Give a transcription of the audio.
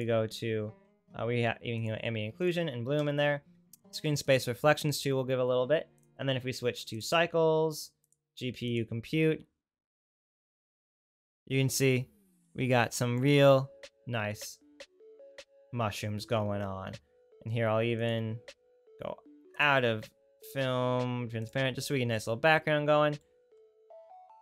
We go to, we have ambient occlusion and bloom in there. Screen space reflections too will give a little bit. And then if we switch to cycles, GPU compute, you can see we got some real nice mushrooms going on. And here I'll even go out of film transparent just so we get a nice little background going.